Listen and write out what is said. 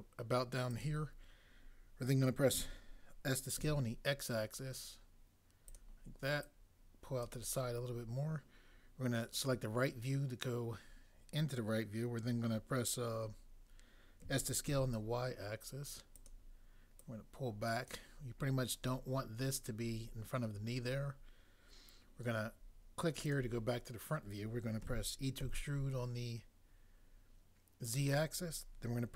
about down here. We're then going to press S to scale on the X-axis, like that. Pull out to the side a little bit more. We're going to select the right view to go into the right view. We're then going to press S to scale on the Y-axis. We're going to pull back. You pretty much don't want this to be in front of the knee there. We're going to click here to go back to the front view. We're going to press E to extrude on the Z-axis. Then we're going to